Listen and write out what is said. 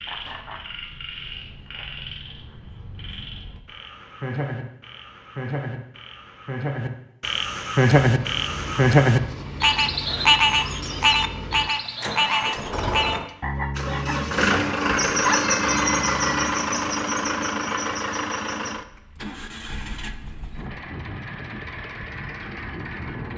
(no speech)